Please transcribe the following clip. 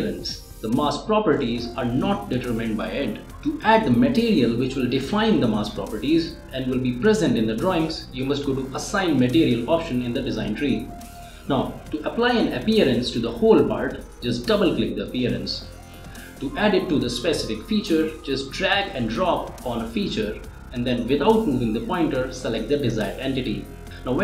The mass properties are not determined by it. To add the material which will define the mass properties and will be present in the drawings, you must go to Assign Material option in the design tree. Now, to apply an appearance to the whole part, just double click the appearance. To add it to the specific feature, just drag and drop on a feature and then without moving the pointer, select the desired entity.